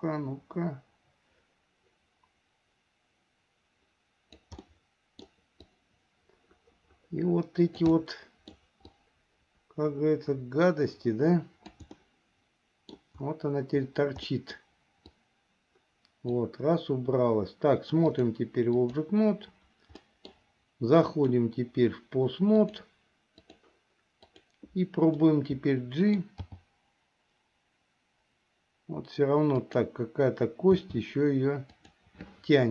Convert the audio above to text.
Ну-ка. И вот эти вот, как говорится, гадости, да? Вот она теперь торчит. Вот, раз убралась. Так, смотрим теперь в Object Mode. Заходим теперь в Pose Mode. И пробуем теперь G. Вот все равно так, какая-то кость еще ее тянет.